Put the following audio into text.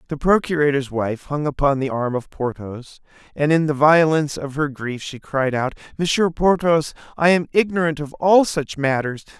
The procurator's wife hung upon the arm of Porthos, and in the violence of her grief she cried out, "Monsieur Porthos, I am ignorant of all such matters.